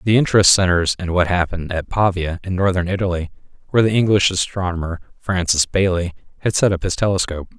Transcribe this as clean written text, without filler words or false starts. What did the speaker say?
The interest centers in what happened at Pavia in northern Italy, where the English astronomer Francis Baily had set up his telescope.